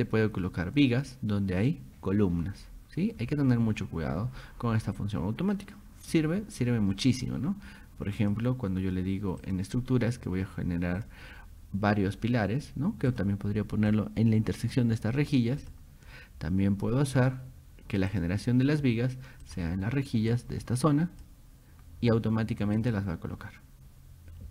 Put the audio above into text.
se puede colocar vigas donde hay columnas, ¿sí? Hay que tener mucho cuidado con esta función automática. Sirve muchísimo, ¿no? Por ejemplo, cuando yo le digo en estructuras que voy a generar varios pilares, ¿no? Que también podría ponerlo en la intersección de estas rejillas. También puedo hacer que la generación de las vigas sea en las rejillas de esta zona y automáticamente las va a colocar.